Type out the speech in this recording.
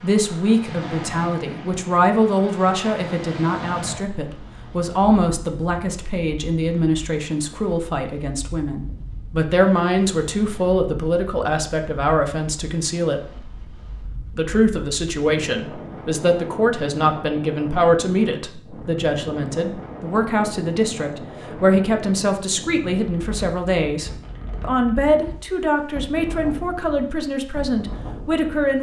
This week of brutality, which rivaled old Russia if it did not outstrip it, was almost the blackest page in the administration's cruel fight against women. But their minds were too full of the political aspect of our offense to conceal it. The truth of the situation is that the court has not been given power to meet it, the judge lamented, the workhouse to the district, where he kept himself discreetly hidden for several days. On bed, 2 doctors, matron, 4 colored prisoners present, Whitaker and